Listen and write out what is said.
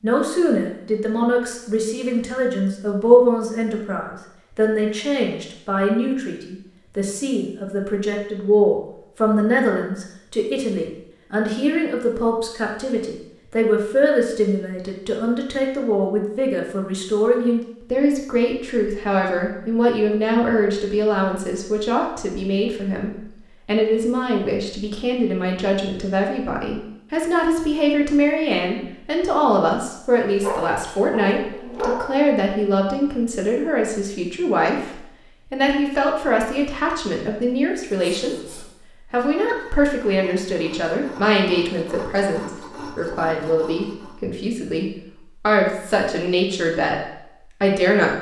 No sooner did the monarchs receive intelligence of Bourbon's enterprise than they changed, by a new treaty, the scene of the projected war from the Netherlands to Italy, and hearing of the Pope's captivity, they were further stimulated to undertake the war with vigour for restoring him. There is great truth, however, in what you have now urged of the allowances which ought to be made for him, and it is my wish to be candid in my judgment of everybody. Has not his behaviour to Marianne, and to all of us, for at least the last fortnight, declared that he loved and considered her as his future wife, and that he felt for us the attachment of the nearest relations? Have we not perfectly understood each other? My engagements at present, replied Willoughby, confusedly, are of such a nature that I dare not